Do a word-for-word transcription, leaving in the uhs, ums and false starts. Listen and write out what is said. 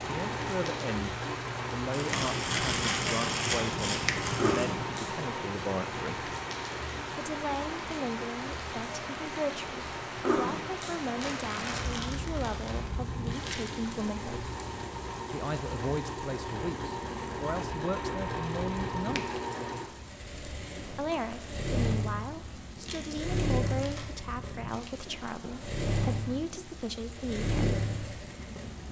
Towards the further end, the lower arched passage branched away from it and led to the chemical laboratory. The delay, the lingering, kept even Gertrude, brought her for a moment down to her usual level of leave-taking womanhood. He either avoids the place for weeks, or else he works there from morning to night. Alaric, the meanwhile, stood leaning over the taffrail with Charlie, as mute as the fishes beneath him.